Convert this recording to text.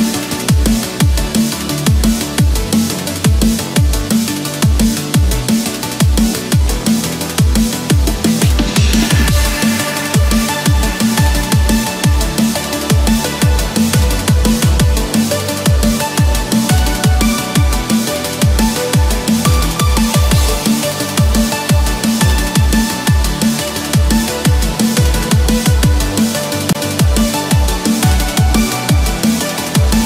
(no speech)